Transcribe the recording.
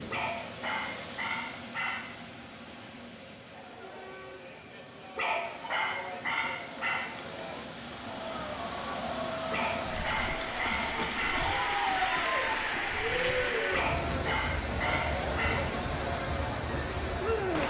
(no speech)